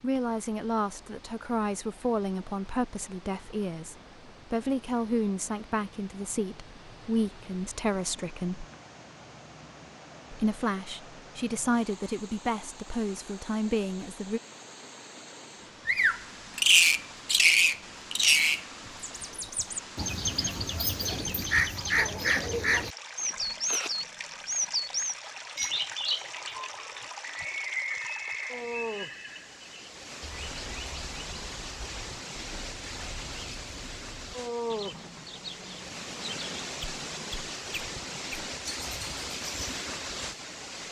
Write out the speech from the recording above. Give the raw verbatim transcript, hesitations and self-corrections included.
Realizing at last that her cries were falling upon purposely deaf ears, Beverly Calhoun sank back into the seat, weak and terror-stricken. In a flash, she decided that it would be best to pose for the time being as the root.